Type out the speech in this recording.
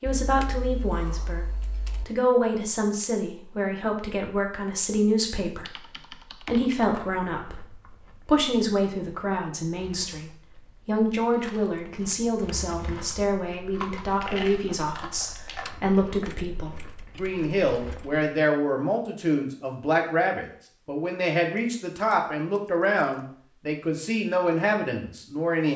He was about to leave Winesburg, to go away to some city where he hoped to get work on a city newspaper, and he felt grown up. Pushing his way through the crowds in Main Street, young George Willard concealed himself in the stairway leading to Dr. Levy's office and looked at the people. Green Hill, where there were multitudes of black rabbits, but when they had reached the top and looked around, they could see no inhabitants, nor any